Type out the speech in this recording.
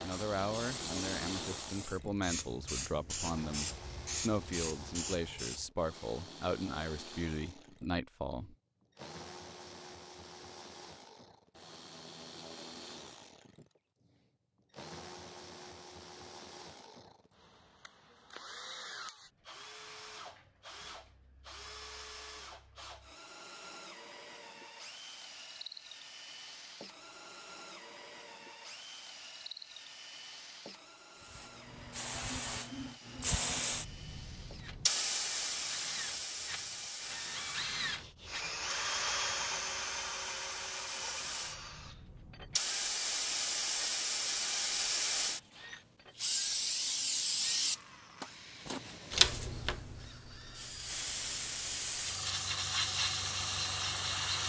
Another hour, and their amethyst and purple mantles would drop upon them. Snowfields and glaciers sparkle out in irised beauty. Nightfall.